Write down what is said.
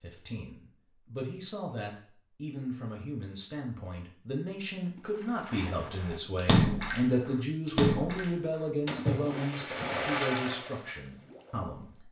15. But he saw that, even from a human standpoint, the nation could not be helped in this way, and that the Jews would only rebel against the Romans to their destruction. Column